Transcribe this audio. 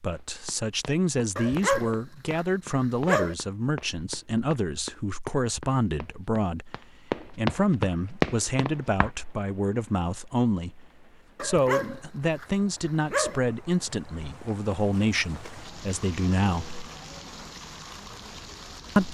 But such things as these were gathered from the letters of merchants and others who corresponded abroad, and from them was handed about by word of mouth only, so that things did not spread instantly over the whole nation, as they do now.